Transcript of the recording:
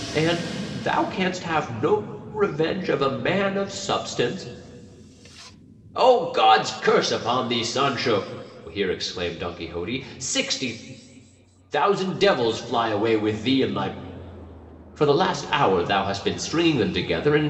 And thou canst have no revenge of a man of substance. Oh, God's curse upon thee, Sancho! Here exclaimed Don Quixote. 60,000 devils fly away with thee and thy... For the last hour thou hast been stringing them together, and